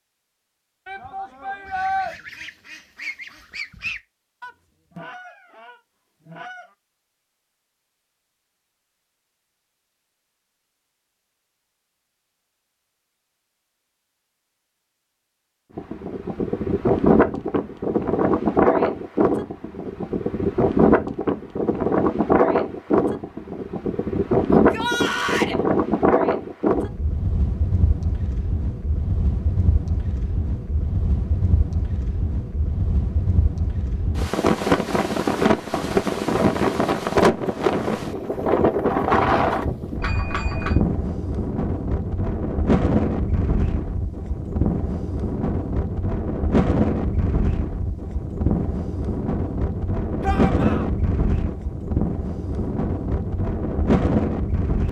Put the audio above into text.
(no speech)